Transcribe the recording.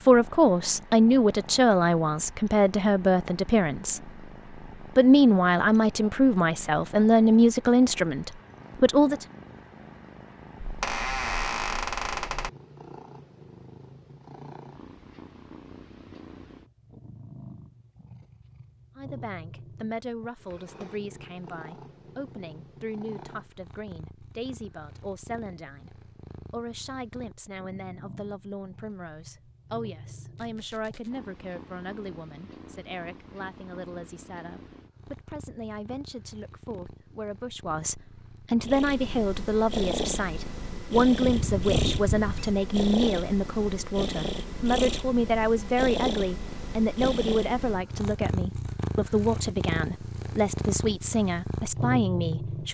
for of course I knew what a churl I was compared to her birth and appearance. But meanwhile I might improve myself and learn a musical instrument. But all that... By the bank, the meadow ruffled as the breeze came by, opening through new tuft of green, daisy bud or celandine, or a shy glimpse now and then of the lovelorn primrose. "Oh yes, I am sure I could never care for an ugly woman," said Eric, laughing a little as he sat up. But presently I ventured to look forth where a bush was, and then I beheld the loveliest sight, one glimpse of which was enough to make me kneel in the coldest water. Mother told me that I was very ugly, and that nobody would ever like to look at me. But the water began, lest the sweet singer, espying me,